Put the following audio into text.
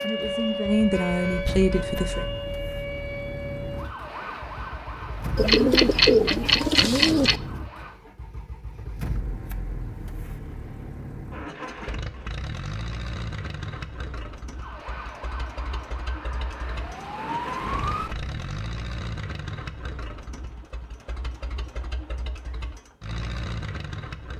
And it was in vain that I only pleaded for the free.